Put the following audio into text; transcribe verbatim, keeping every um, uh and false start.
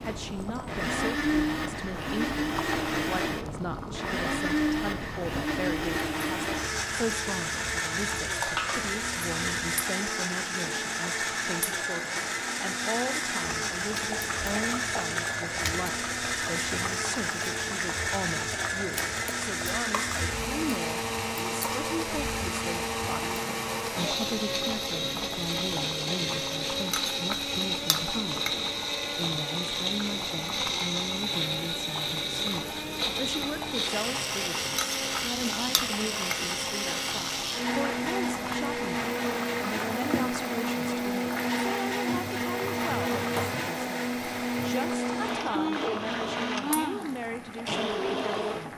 Had she not been so curious to make inquiries, likely as not she would have sent a ton of coal that very day to the castle, so strong that Elizabeth had piteous, warming, and thankful imagination as to fainted toward her, and all the time Elizabeth's own silence was delight, though she had asserted that she was almost weary. So the honest Lady Mare, strutting hopelessly, body and covered its castle by way of the wind with her face not clear from behind. In the house very much that, I lay on the ground and saw her asleep. Though she worked with jealous diligence, she had an eye to the movements in the street outside, for it was shopping hour, and there were many observations to be made. Just in time to remember she wanted you and Mary to do something with her